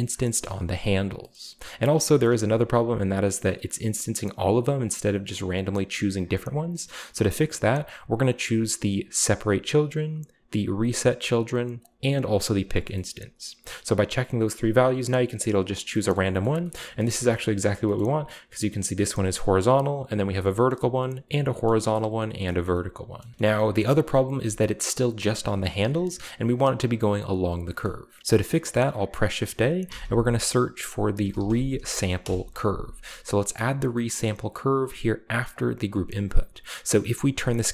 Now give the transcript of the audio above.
instanced on the handles. And also there is another problem, and that is that it's instancing all of them instead of just randomly choosing different ones. So to fix that, we're going to choose the separate children, the reset children, and also the pick instance. So by checking those 3 values, now you can see it'll just choose a random one. And this is actually exactly what we want, because you can see this one is horizontal, and then we have a vertical one, and a horizontal one, and a vertical one. Now, the other problem is that it's still just on the handles, and we want it to be going along the curve. So to fix that, I'll press Shift A, and we're going to search for the resample curve. So let's add the resample curve here after the group input. So if we turn this